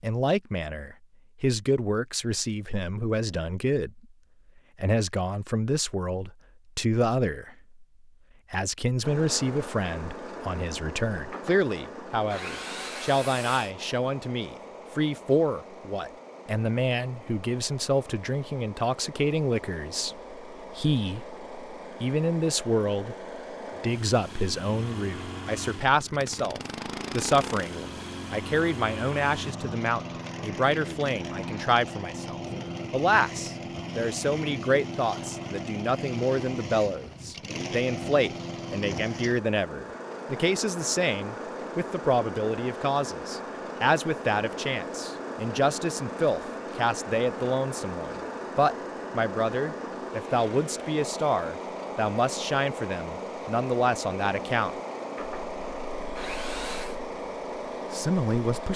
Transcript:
In like manner, his good works receive him who has done good, and has gone from this world to the other, as kinsmen receive a friend on his return. Clearly, however, shall thine eye show unto me, free for what? And the man who gives himself to drinking intoxicating liquors, he, even in this world, digs up his own root. I surpassed myself, the suffering one. I carried my own ashes to the mountain, a brighter flame I contrived for myself. Alas, there are so many great thoughts that do nothing more than the bellows. They inflate and make emptier than ever. The case is the same with the probability of causes, as with that of chance. Injustice and filth cast they at the lonesome one. But, my brother, if thou wouldst be a star, thou must shine for them none the less on that account. Simile was